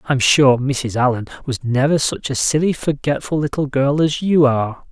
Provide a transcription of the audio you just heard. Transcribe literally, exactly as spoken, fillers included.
I'm sure Missus Allen was never such a silly, forgetful little girl as you are.